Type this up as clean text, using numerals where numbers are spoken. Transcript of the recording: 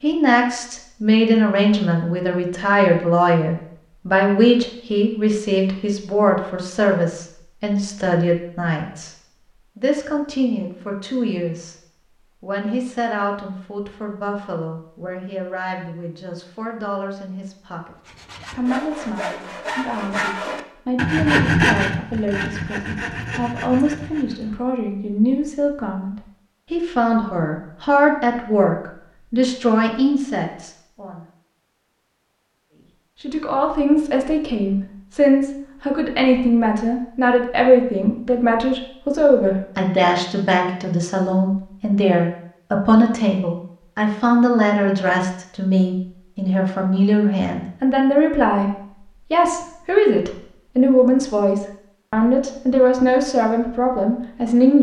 He next made an arrangement with a retired lawyer, by which he received his board for service and studied nights. This continued for 2 years, when he set out on foot for Buffalo, where he arrived with just $4 in his pocket. Amanda smiled and answered, "My dear little child of a lotus prison, I have almost finished embroidering your new silk garment." He found her hard at work, destroying insects on. She took all things as they came, since how could anything matter now that everything that mattered was over? I dashed back to the salon, and there, upon a table, I found a letter addressed to me in her familiar hand. And then the reply, "Yes, who is it?" in a woman's voice. Found it, and there was no servant problem, as in England.